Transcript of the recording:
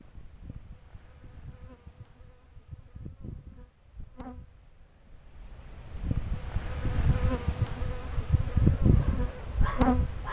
(no speech)